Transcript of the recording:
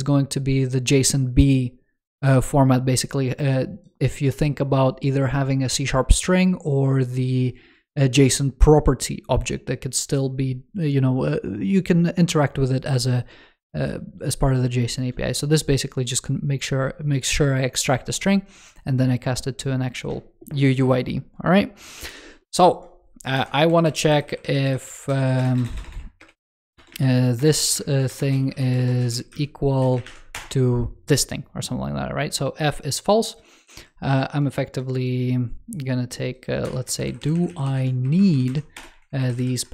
going to be the JSON-B format, basically. If you think about either having a C# string or the JSON property object that could still be, you can interact with it as part of the JSON API. So this basically just can make sure I extract the string and then I cast it to an actual UUID. All right. So I want to check if this thing is equal to this thing or something like that, right? So f is false. I'm effectively gonna take, let's say, do I need these